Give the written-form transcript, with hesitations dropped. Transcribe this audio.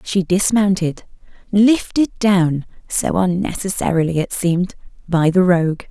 She dismounted, lifted down, so unnecessarily it seemed, by the rogue,